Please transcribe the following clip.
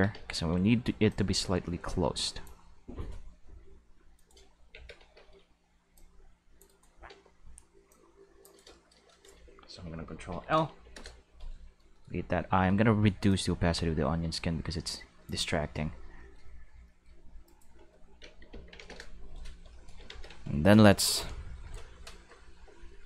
because we need it to be slightly closed. So I'm gonna control L. Get that eye. I'm gonna reduce the opacity of the onion skin because it's distracting. And then let's